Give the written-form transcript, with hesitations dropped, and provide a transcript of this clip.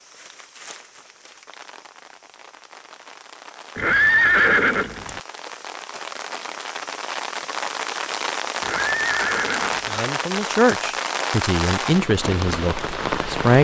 Men from the church, pitying and interest in his look, sprang